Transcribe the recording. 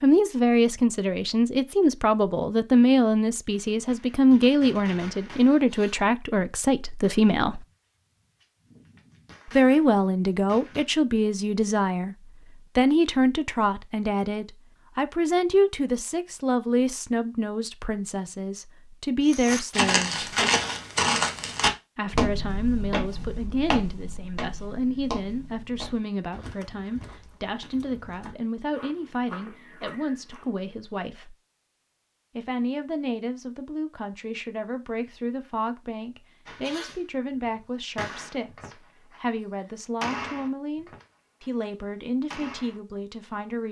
From these various considerations, it seems probable that the male in this species has become gaily ornamented in order to attract or excite the female. "Very well, Indigo, it shall be as you desire." Then he turned to Trot and added, "I present you to the 6 lovely snub-nosed princesses, to be their slaves." After a time, the male was put again into the same vessel, and he then, after swimming about for a time, dashed into the crowd, and without any fighting, at once took away his wife. "If any of the natives of the Blue Country should ever break through the fog bank, they must be driven back with sharp sticks. Have you read this law, Tourmaline?" He labored indefatigably to find a